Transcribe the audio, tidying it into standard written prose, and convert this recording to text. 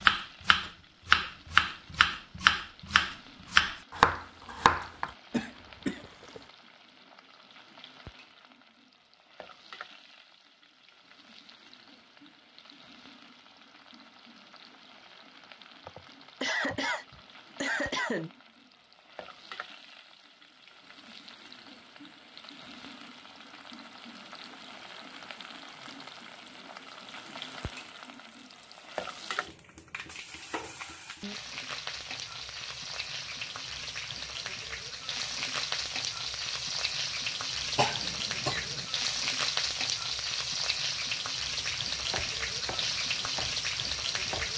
(no speech)